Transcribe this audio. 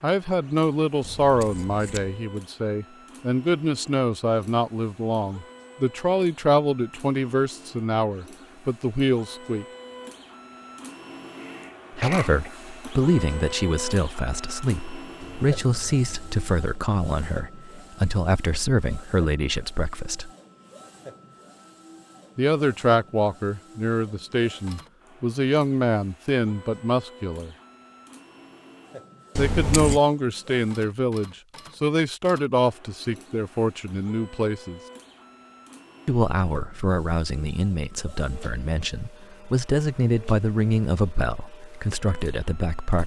"I've had no little sorrow in my day," he would say, "and goodness knows I have not lived long." The trolley traveled at 20 versts an hour, but the wheels squeaked. However, believing that she was still fast asleep, Rachel ceased to further call on her until after serving her ladyship's breakfast. The other track walker, nearer the station, was a young man, thin but muscular. They could no longer stay in their village, so they started off to seek their fortune in new places. The usual hour for arousing the inmates of Dunfern Mansion was designated by the ringing of a bell constructed at the back part